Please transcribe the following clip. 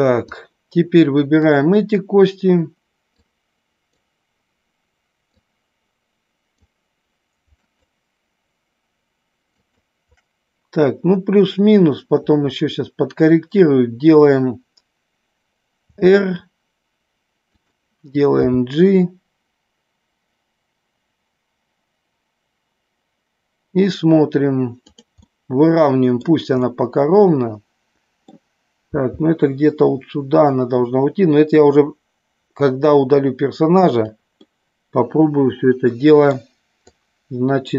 Так, теперь выбираем эти кости. Так, ну плюс-минус, потом еще сейчас подкорректирую. Делаем R, делаем G. И смотрим, выравниваем, пусть она пока ровно. Так, ну это где-то вот сюда она должна уйти. Но это я уже, когда удалю персонажа, попробую все это дело, значит,